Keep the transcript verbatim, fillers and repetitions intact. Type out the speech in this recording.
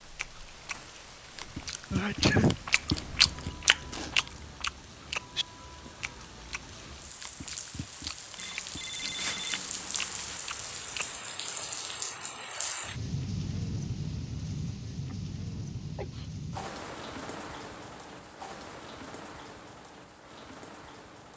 (no speech)